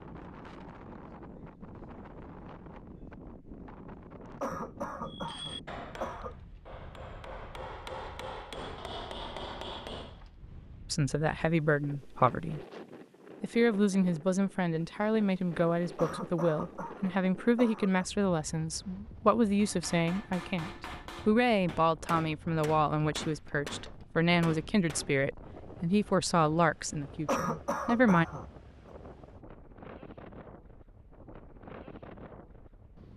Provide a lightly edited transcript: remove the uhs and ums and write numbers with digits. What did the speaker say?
Absence of that heavy burden, poverty. The fear of losing his bosom friend entirely made him go at his books with a will, and having proved that he could master the lessons, what was the use of saying, I can't? Hooray, bawled Tommy from the wall on which he was perched, for Nan was a kindred spirit, and he foresaw larks in the future. Never mind.